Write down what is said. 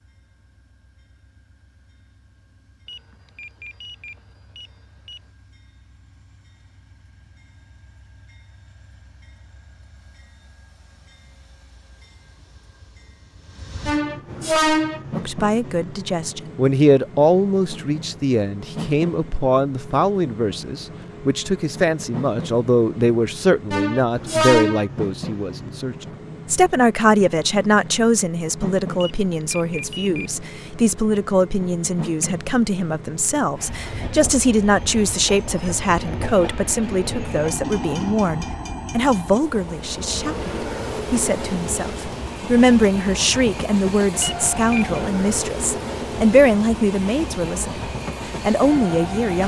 By a good digestion. When he had almost reached the end, he came upon the following verses, which took his fancy much, although they were certainly not very like those he was in search of. Stepan Arkadyevitch had not chosen his political opinions or his views. These political opinions and views had come to him of themselves, just as he did not choose the shapes of his hat and coat, but simply took those that were being worn. And how vulgarly she shouted, he said to himself, remembering her shriek and the words scoundrel and mistress, and very likely the maids were listening, and only a year younger.